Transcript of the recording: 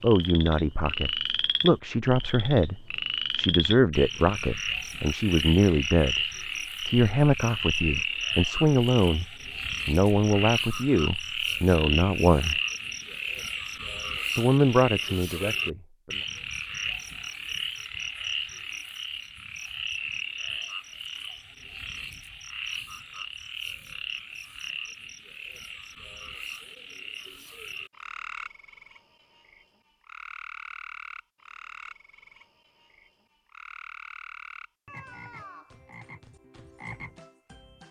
Oh, you naughty Pocket. Look, she drops her head. She deserved it, Rocket, and she was nearly dead. To your hammock off with you, and swing alone. No one will laugh with you. No, not one. The woman brought it to me directly.